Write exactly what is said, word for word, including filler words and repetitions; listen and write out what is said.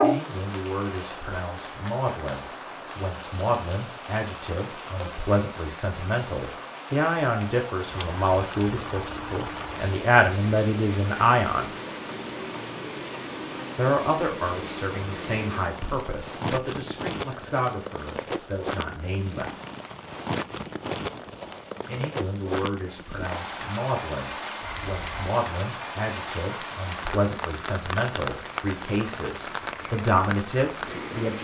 and the word is pronounced maudlin. Whence maudlin, adjective, unpleasantly sentimental. The ion differs from the molecule, the corpuscle, and the atom in that it is an ion. There are other arts serving the same high purpose, but the discreet lexicographer does not name them. In England, the word is pronounced maudlin. Whence maudlin, adjective, unpleasantly sentimental. Three cases: the nominative, the